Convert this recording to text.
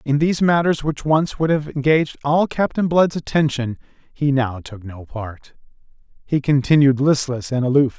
In these matters which once would have engaged all Captain Blood's attention, he now took no part. He continued listless and aloof,